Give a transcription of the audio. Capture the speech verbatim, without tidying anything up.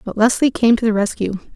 But Leslie came to the rescue.